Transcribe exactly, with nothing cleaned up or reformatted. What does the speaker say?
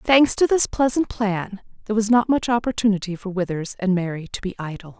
Thanks to this pleasant plan, there was not much opportunity for Withers and Mary to be idle.